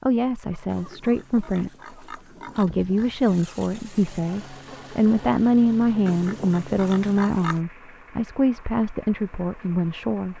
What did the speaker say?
"Oh yes," I said, "straight from France." "I'll give you a shilling for it," he said, and with that money in my hand and my fiddle under my arm, I squeezed past the entry port and went ashore.